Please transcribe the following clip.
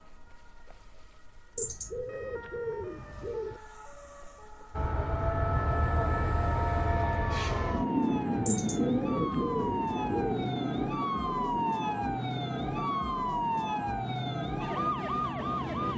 (no speech)